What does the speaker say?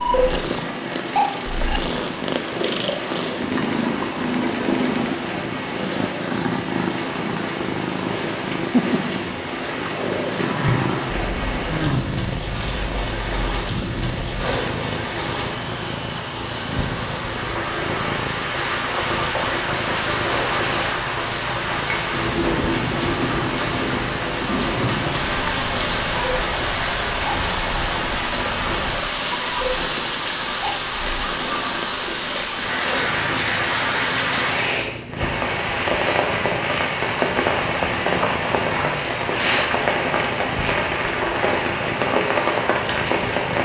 (no speech)